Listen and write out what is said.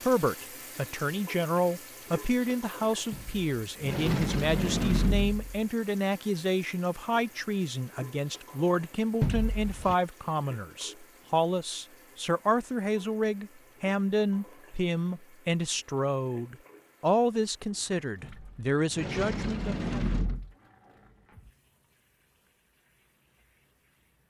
Herbert, Attorney General, appeared in the House of Peers and in His Majesty's name entered an accusation of high treason against Lord Kimbolton and 5 commoners, Hollis, Sir Arthur Hazelrig, Hampden, Pym, and Strode. All this considered, there is a judgment of heaven.